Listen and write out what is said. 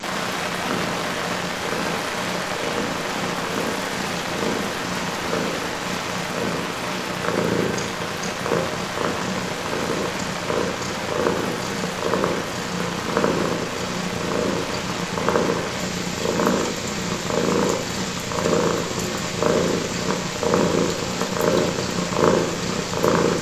(no speech)